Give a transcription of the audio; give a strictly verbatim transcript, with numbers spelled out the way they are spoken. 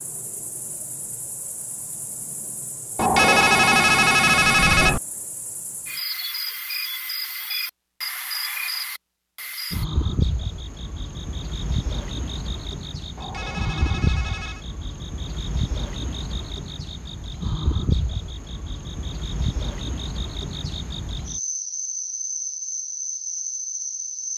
(no speech)